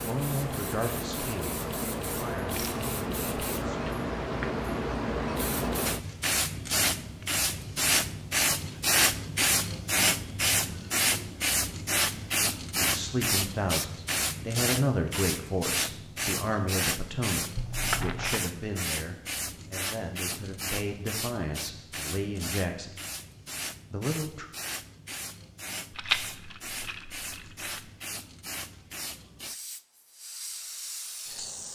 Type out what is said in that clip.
The darkest field. Sleeping thousands, they had another great force, the Army of the Potomac, which should have been there, and then they could have paid defiance to Lee and Jackson. The little